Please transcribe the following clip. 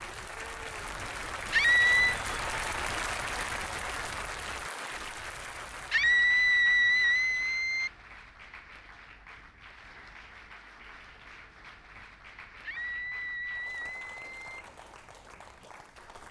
(no speech)